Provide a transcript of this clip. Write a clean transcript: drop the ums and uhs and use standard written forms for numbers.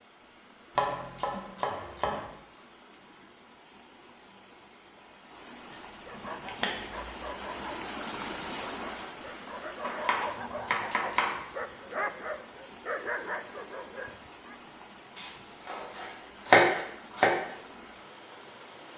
(no speech)